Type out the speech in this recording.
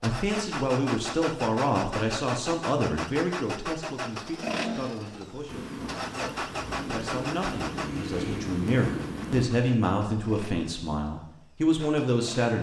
I fancied while we were still far off that I saw some other and very grotesque-looking creature scuttle into the bushes. But I saw nothing as we drew nearer. His heavy mouth into a faint smile. He was one of those Saturday